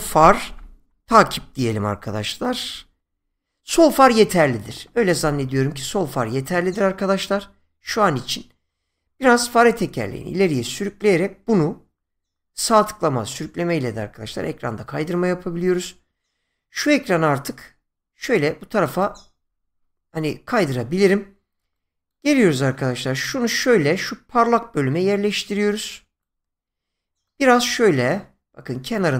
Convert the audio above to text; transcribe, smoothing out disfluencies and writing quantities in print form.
far takip diyelim arkadaşlar. Sol far yeterlidir. Öyle zannediyorum ki sol far yeterlidir arkadaşlar. Şu an için biraz fare tekerleğini ileriye sürükleyerek bunu sağ tıklama sürükleme ile de arkadaşlar ekranda kaydırma yapabiliyoruz. Şu ekranı artık şöyle bu tarafa hani kaydırabilirim. Geliyoruz arkadaşlar. Şunu şöyle şu parlak bölüme yerleştiriyoruz. Biraz şöyle bakın kenarından